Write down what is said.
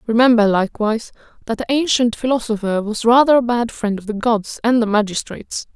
Remember, likewise, that the ancient philosopher was rather a bad friend of the gods and the magistrates.